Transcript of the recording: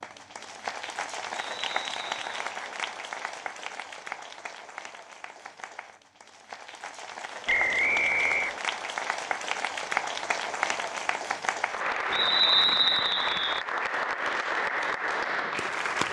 (no speech)